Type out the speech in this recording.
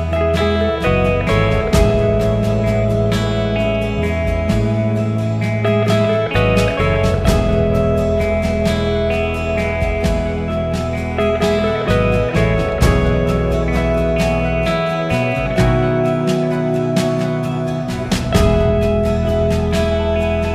(no speech)